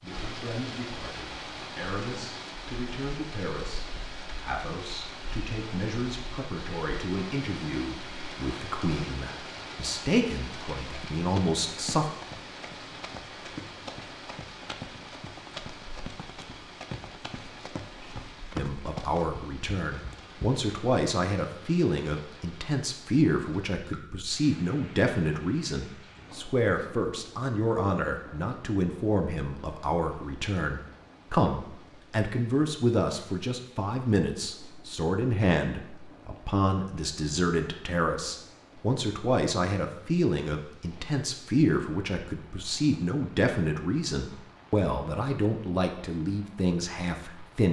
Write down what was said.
Then depart Aramis to return to Paris, Athos to take measures preparatory to an interview with the Queen. Mistaken? I mean, almost suffer. Of our return. Once or twice I had a feeling of intense fear for which I could perceive no definite reason. Swear first, on your honor, not to inform him of our return. Come, and converse with us for just 5 minutes, sword in hand, upon this deserted terrace. Once or twice I had a feeling of intense fear for which I could perceive no definite reason. Well, that I don't like to leave things half